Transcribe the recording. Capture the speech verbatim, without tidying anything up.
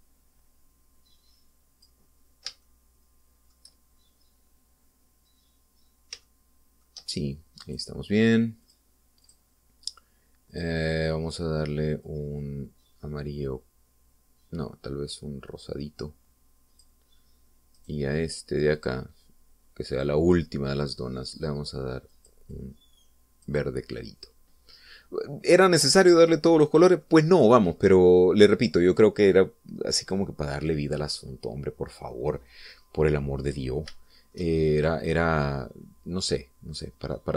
Sí, ahí estamos bien. Eh, vamos a darle un amarillo, no, tal vez un rosadito. Y a este de acá, que sea la última de las donas, le vamos a dar un verde clarito. ¿Era necesario darle todos los colores? Pues no, vamos, pero le repito, yo creo que era así como que para darle vida al asunto, hombre, por favor, por el amor de Dios. Eh, era, era, no sé, no sé, para... para